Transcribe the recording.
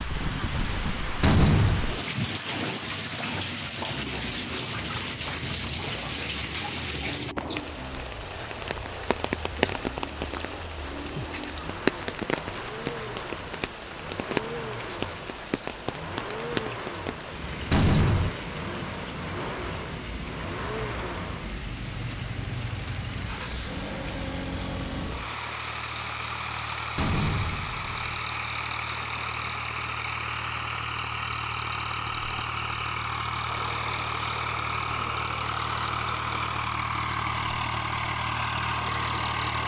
(no speech)